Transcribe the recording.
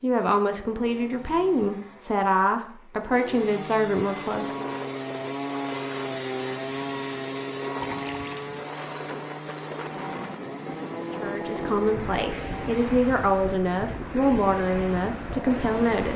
"You have almost completed your painting," said I, approaching the observant more closely. "The church is commonplace. It is neither old enough nor modern enough to compel notice.